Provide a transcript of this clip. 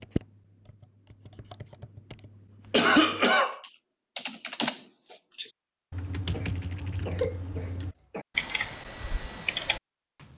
(no speech)